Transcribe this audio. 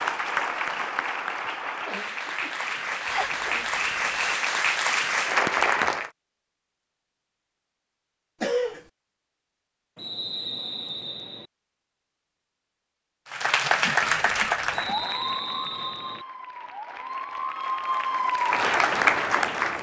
(no speech)